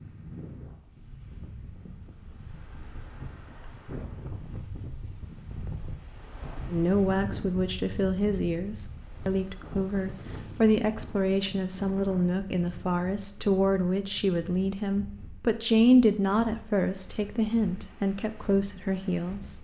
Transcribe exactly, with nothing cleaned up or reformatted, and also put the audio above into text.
No wax with which to fill his ears. I leaved Clover for the exploration of some little nook in the forest toward which she would lead him, but Jane did not at first take the hint and kept close at her heels.